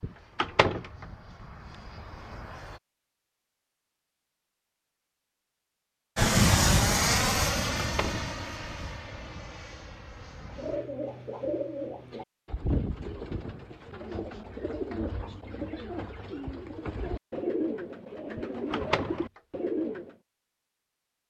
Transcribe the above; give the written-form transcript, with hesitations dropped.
(no speech)